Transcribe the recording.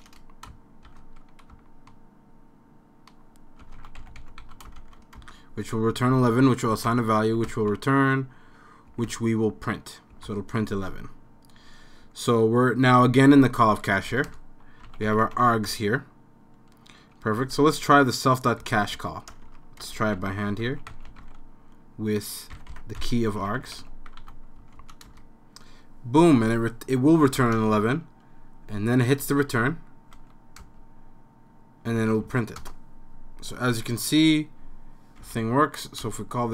which will return 11, which will assign a value, which will return, which we will print. So it'll print 11. So we're now again in the call of cache here. We have our args here. Perfect. So let's try the self.cache call. Let's try it by hand here with the key of args. Boom, and it will return an 11, and then it hits the return, and then it will print it. So as you can see, the thing works. So if we call